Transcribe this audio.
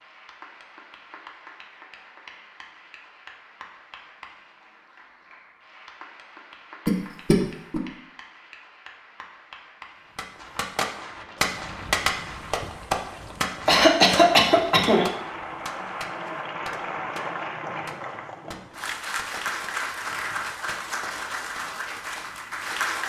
(no speech)